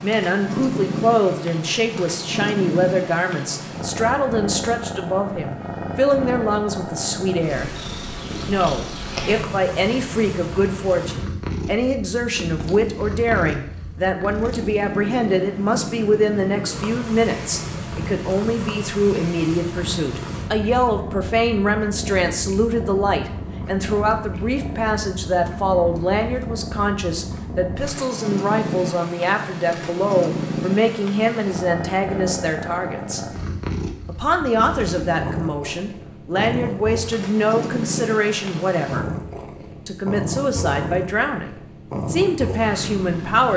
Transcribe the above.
Men uncouthly clothed in shapeless, shiny leather garments straddled and stretched above him, filling their lungs with the sweet air. No, if by any freak of good fortune, any exertion of wit or daring, that one were to be apprehended, it must be within the next few minutes. It could only be through immediate pursuit. A yell of profane remonstrance saluted the light, and throughout the brief passage that followed, Lanyard was conscious that pistols and rifles on the afterdeck below were making him and his antagonist their targets. Upon the authors of that commotion, Lanyard wasted no consideration whatever. To commit suicide by drowning. It seemed to pass human power